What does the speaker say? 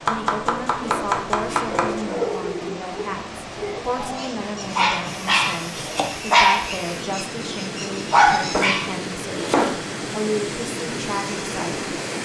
The opener he saw 4 silver uniformed and red hats. Fortunately, none of them began in Spanish. He sat there, just as shamefully prepared to attend the service. A ludicrously tragic sight.